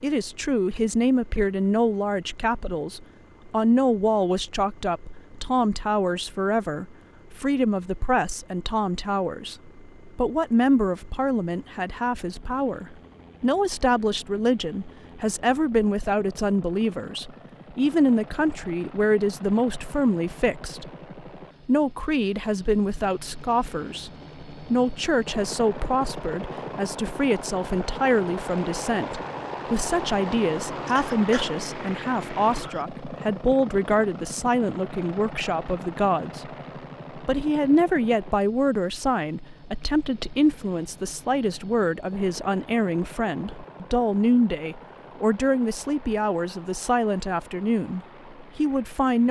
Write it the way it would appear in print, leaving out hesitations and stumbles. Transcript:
It is true his name appeared in no large capitals. On no wall was chalked up, "Tom Towers forever," "Freedom of the Press" and "Tom Towers." But what member of Parliament had half his power? No established religion has ever been without its unbelievers, even in the country where it is the most firmly fixed. No creed has been without scoffers. No church has so prospered as to free itself entirely from dissent. With such ideas, half ambitious and half awestruck, had Bold regarded the silent-looking workshop of the gods. But he had never yet by word or sign attempted to influence the slightest word of his unerring friend, dull noonday, or during the sleepy hours of the silent afternoon. He would find